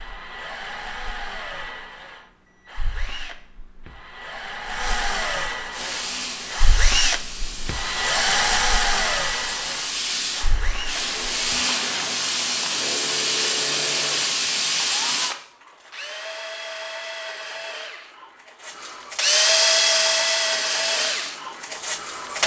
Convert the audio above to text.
(no speech)